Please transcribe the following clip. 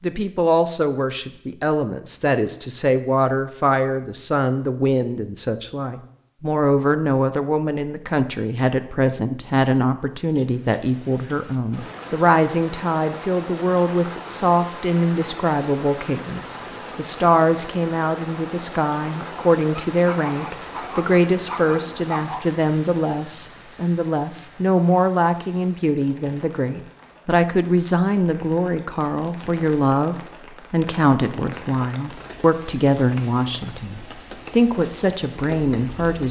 The people also worshipped the elements, that is to say, water, fire, the sun, the wind, and such like. Moreover, no other woman in the country had at present had an opportunity that equaled her own. The rising tide filled the world with its soft and indescribable cadence. The stars came out into the sky, according to their rank, the greatest first, and after them the less, and the less, no more lacking in beauty than the great. But I could resign the glory, Carl, for your love, and count it worthwhile. Work together in Washington. Think what such a brain and heart as